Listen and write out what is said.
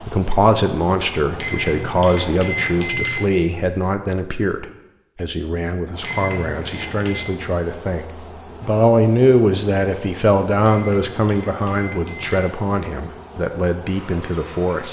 The composite monster, which had caused the other troops to flee, had not then appeared. As he ran with his comrades, he strenuously tried to think. But all he knew was that if he fell down, those coming behind would tread upon him, that led deep into the forest.